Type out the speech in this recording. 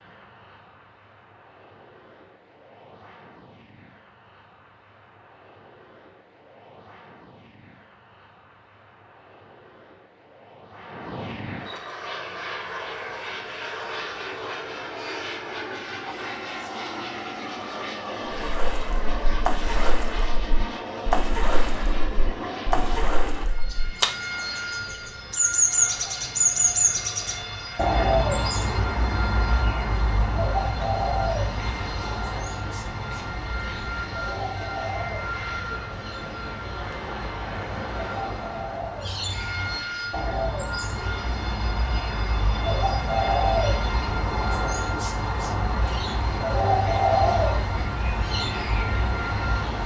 (no speech)